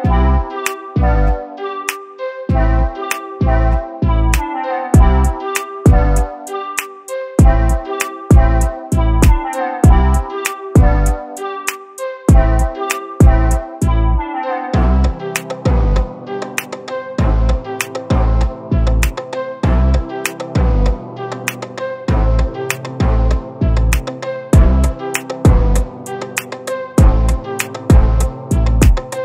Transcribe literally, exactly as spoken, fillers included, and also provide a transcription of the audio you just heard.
(no speech)